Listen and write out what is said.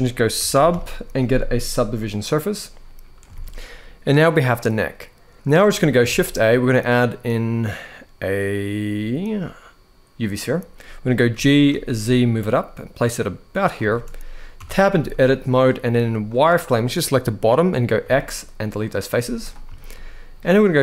Just go sub and get a subdivision surface. And now we have the neck. Now we're just going to go Shift A. We're going to add in a UV sphere. We're going to go G, Z, move it up and place it about here. Tab into edit mode, and then in wireframe, just select the bottom and go X and delete those faces. And then we're going to go